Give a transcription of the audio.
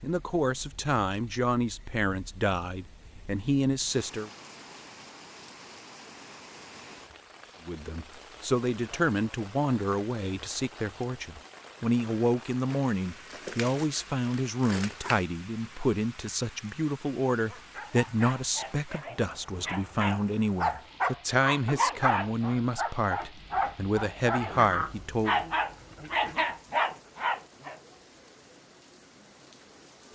In the course of time, Johnny's parents died, and he and his sister with them, so they determined to wander away to seek their fortune. When he awoke in the morning, he always found his room tidied and put into such beautiful order that not a speck of dust was to be found anywhere. The time has come when we must part, and with a heavy heart he told